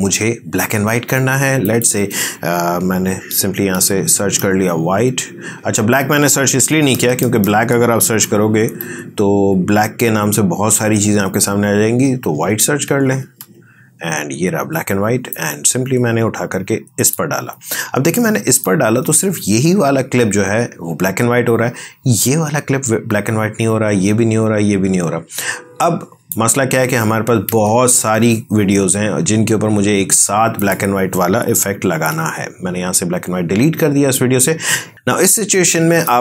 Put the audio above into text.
मुझे black and white करना है। लेट्स से मैंने सिंपली यहाँ से सर्च कर लिया वाइट। अच्छा, ब्लैक मैंने सर्च इसलिए नहीं किया क्योंकि ब्लैक अगर आप सर्च करोगे तो ब्लैक के नाम से बहुत सारी चीज़ें आपके सामने आ जाएंगी, तो वाइट सर्च कर लें एंड ये रहा black and white and simply मैंने उठा करके इस पर डाला। अब देखिए मैंने इस पर डाला तो सिर्फ यही वाला क्लिप जो है वो ब्लैक एंड वाइट हो रहा है, ये वाला क्लिप ब्लैक एंड वाइट नहीं हो रहा, ये भी नहीं हो रहा, ये भी नहीं हो रहा। अब मसला क्या है कि हमारे पास बहुत सारी वीडियोस हैं जिनके ऊपर मुझे एक साथ ब्लैक एंड वाइट वाला इफेक्ट लगाना है। मैंने यहाँ से ब्लैक एंड वाइट डिलीट कर दिया इस वीडियो से। ना इस सिचुएशन में आप